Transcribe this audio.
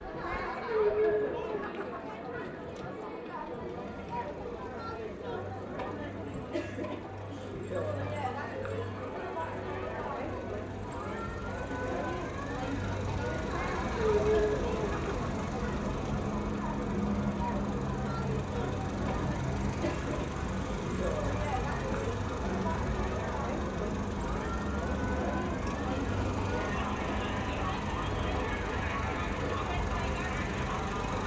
(no speech)